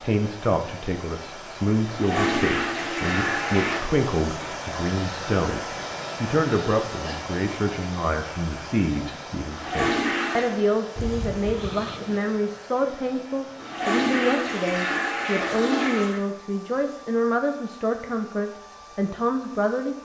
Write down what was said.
came stopped to tickle the smooth silver skates in which twinkled the green stones. He turned abruptly, his gray searching eyes from the sea to Peter's face. Sight of the old scenes had made the rush of memories so painful that even yesterday he had only been able to rejoice in her mother's restored comfort and Tom's brotherly